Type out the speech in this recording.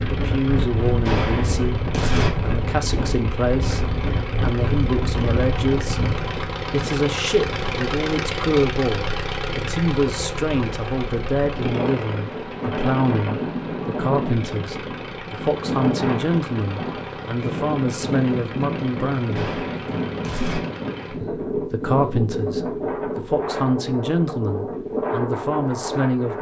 The pews are worn and greasy, and the cassocks in place, and the hymn books on the ledges. It is a ship with all its crew aboard, the timbers strained to hold the dead in the living, the ploughmen, the carpenters, the fox-hunting gentlemen, and the farmers smelling of mud and brandy. The carpenters, the fox-hunting gentlemen, and the farmers smelling of